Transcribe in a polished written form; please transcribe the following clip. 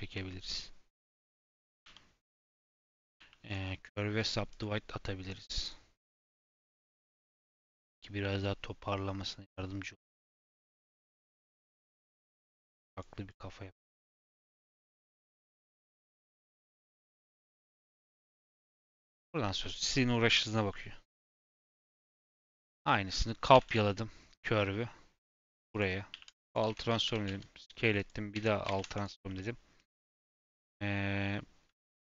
çekebiliriz. Curve subdivide atabiliriz. Ki biraz daha toparlamasına yardımcı olur. Farklı bir kafa yap. Buradan sonra sizin uğraşınıza bakıyor. Aynısını kopyaladım. Curve'ü buraya. Alt transform dedim. Scale ettim. Bir daha alt transform dedim.